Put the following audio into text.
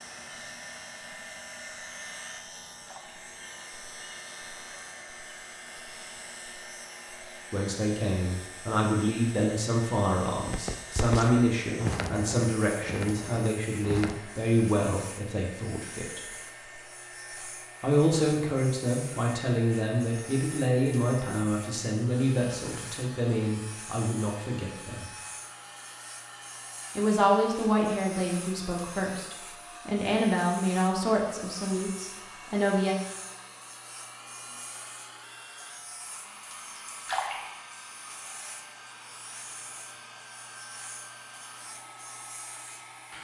Whence they came, and I would leave them some firearms, some ammunition, and some directions how they should live very well if they thought fit. I also encouraged them by telling them that if it lay in my power to send any vessel to take them in, I would not forget them. It was always the white-haired lady who spoke first, and Annabel made all sorts of salutes, and oh yes,